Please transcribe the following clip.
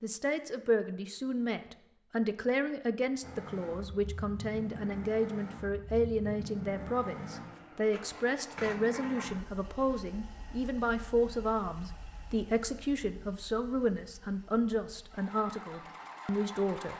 The States of Burgundy soon met, and declaring against the clause which contained an engagement for alienating their province, they expressed their resolution of opposing, even by force of arms, the execution of so ruinous and unjust an article. Henry's daughter.